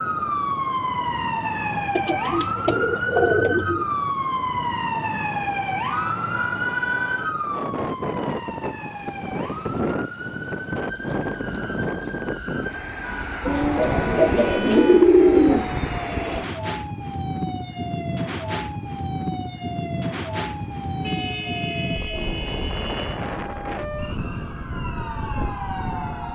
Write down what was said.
(no speech)